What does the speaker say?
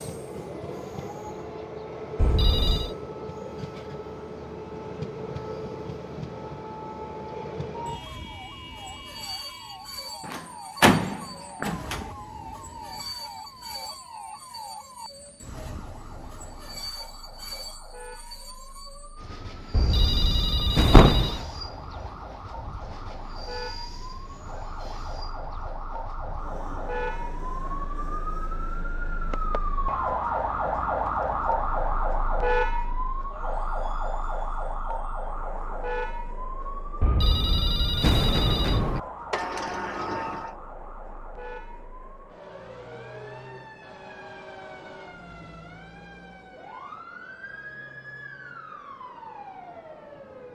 (no speech)